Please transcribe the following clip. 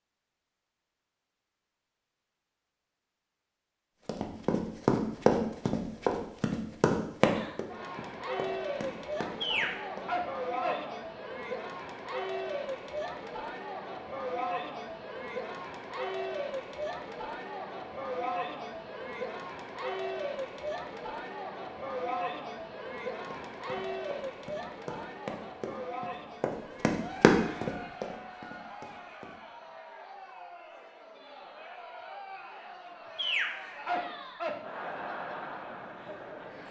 (no speech)